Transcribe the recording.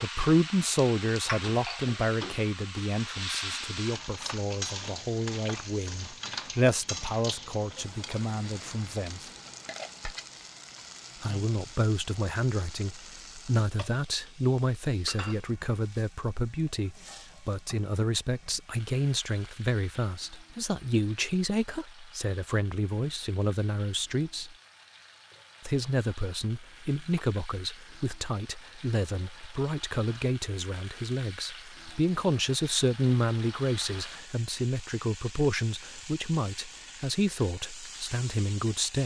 The prudent soldiers had locked and barricaded the entrances to the upper floors of the whole right wing, lest the palace court should be commanded from thence. I will not boast of my handwriting. Neither that nor my face have yet recovered their proper beauty, but in other respects I gain strength very fast. "Is that you, Cheesacre?" said a friendly voice in one of the narrow streets. His nether person in knickerbockers, with tight, leathern, bright-coloured gaiters round his legs, being conscious of certain manly graces and symmetrical proportions which might, as he thought, stand him in good stead.